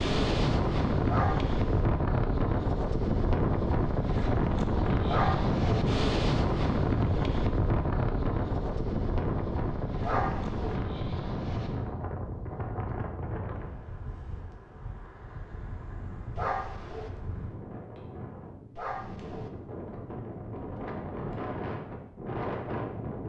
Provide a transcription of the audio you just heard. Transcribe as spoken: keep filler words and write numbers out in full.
(no speech)